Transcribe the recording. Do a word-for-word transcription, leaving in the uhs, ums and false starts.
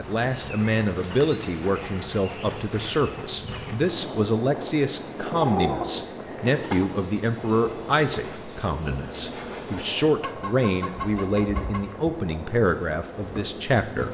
At last a man of ability worked himself up to the surface. This was Alexius Comnenus, nephew of the Emperor Isaac Comnenus, whose short reign we related in the opening paragraph of this chapter.